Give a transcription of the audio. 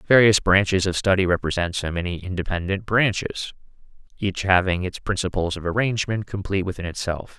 Various branches of study represent so many independent branches, each having its principles of arrangement complete within itself.